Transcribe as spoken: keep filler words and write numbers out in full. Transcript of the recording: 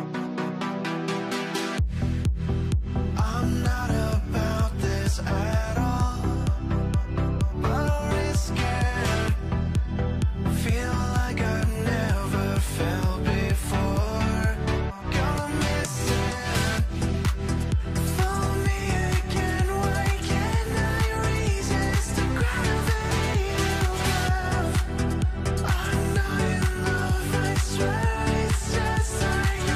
(no speech)